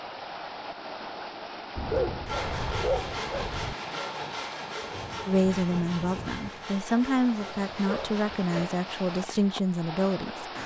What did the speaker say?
raise other men above them. They sometimes affect not to recognize actual distinctions and abilities,